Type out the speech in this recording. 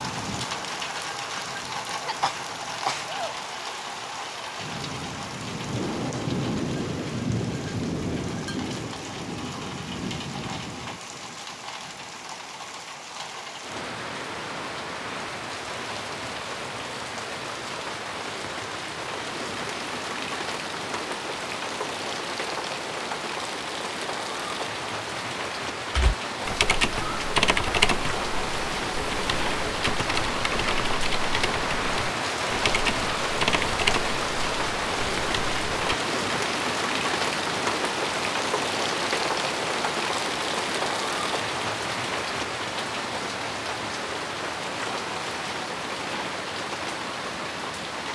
(no speech)